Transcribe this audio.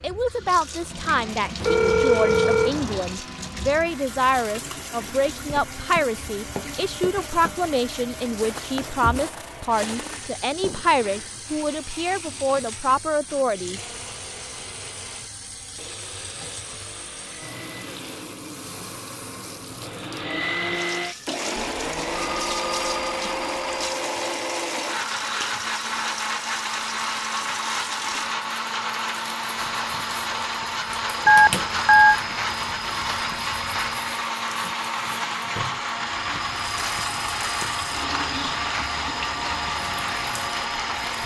It was about this time that King George of England, very desirous of breaking up piracy, issued a proclamation in which he promised pardon to any pirate who would appear before the proper authorities.